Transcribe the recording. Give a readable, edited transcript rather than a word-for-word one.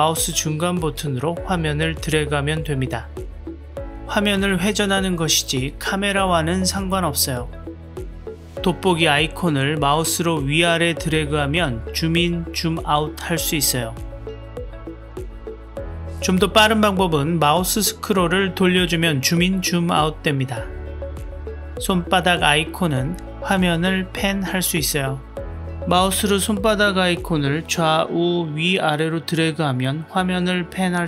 마우스 중간 버튼으로 화면을 드래그하면 됩니다. 화면을 회전하는 것이지 카메라와는 상관없어요. 돋보기 아이콘을 마우스로 위아래 드래그하면 줌인, 줌아웃 할 수 있어요. 좀 더 빠른 방법은 마우스 스크롤을 돌려주면 줌인, 줌아웃 됩니다. 손바닥 아이콘은 화면을 팬할 수 있어요. 마우스로 손바닥 아이콘을 좌우 위아래로 드래그하면 화면을 팬할